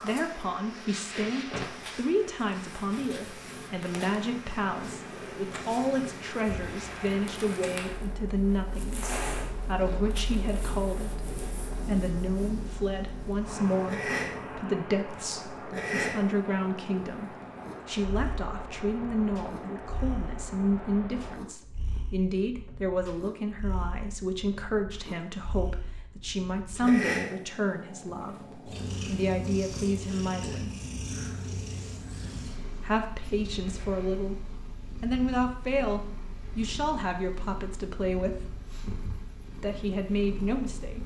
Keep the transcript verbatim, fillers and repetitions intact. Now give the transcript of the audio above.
Thereupon he stamped three times upon the earth, and the magic palace, with all its treasures, vanished away into the nothingness out of which he had called it, and the gnome fled once more to the depths of his underground kingdom. She left off treating the gnome with coldness and indifference. Indeed, there was a look in her eyes which encouraged him to hope that she might someday return his love, and the idea pleased him mightily. Have patience for a little, and then without fail you shall have your puppets to play with. That he had made no mistake.